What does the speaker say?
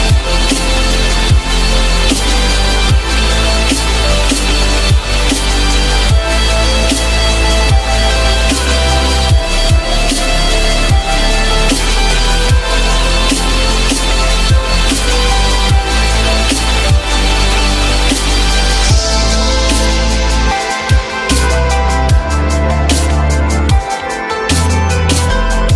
(no speech)